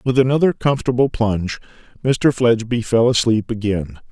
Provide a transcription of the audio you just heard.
With another comfortable plunge, Mr. Fledgeby fell asleep again.